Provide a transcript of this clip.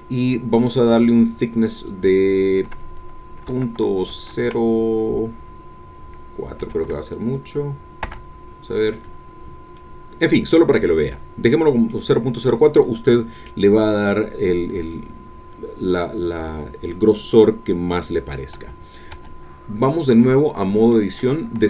Y vamos a darle un thickness de 0.04, creo que va a ser mucho. Vamos a ver. En fin, solo para que lo vea. Dejémoslo con 0.04. Usted le va a dar el grosor que más le parezca. Vamos de nuevo a modo edición.